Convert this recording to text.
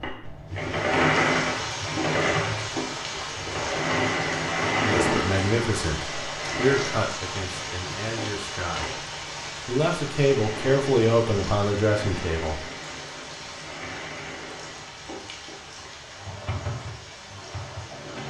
This was magnificent. Clear cut against an azure sky. He left the table carefully open upon the dressing table.